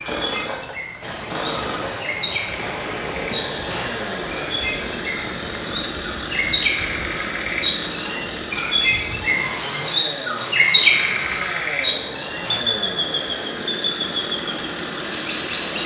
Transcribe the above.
(no speech)